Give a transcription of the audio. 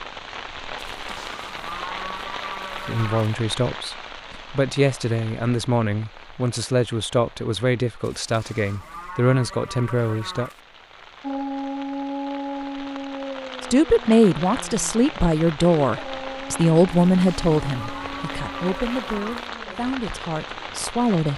Involuntary stops. But yesterday and this morning, once the sledge was stopped, it was very difficult to start again. The runners got temporarily stuck. Stupid maid wants to sleep by your door, as the old woman had told him. He cut open the bird, found its heart, swallowed it,